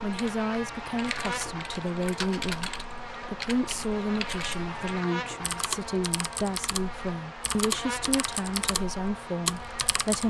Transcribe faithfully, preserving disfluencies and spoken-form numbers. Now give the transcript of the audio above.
When his eyes became accustomed to the radiant light, the prince saw the magician of the lime tree sitting on a dazzling throne. He wishes to return to his own form. Let him